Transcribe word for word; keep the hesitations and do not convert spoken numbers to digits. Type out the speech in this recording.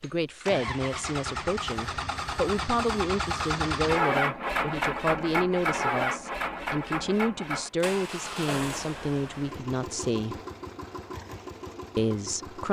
The great Fred may have seen us approaching, but we probably interested him very little, for he took hardly any notice of us, and continued to be stirring with his cane something which we could not see. Is